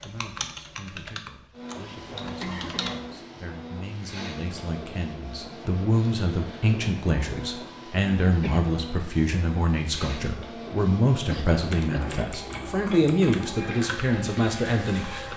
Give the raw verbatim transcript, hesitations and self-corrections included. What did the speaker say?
Americans in particular wish to find some remains. Their mazy lace-like canyons, the wombs of the ancient glaciers, and their marvelous profusion of ornate sculpture were most impressively manifest. Frankly amused at the disappearance of Master Anthony,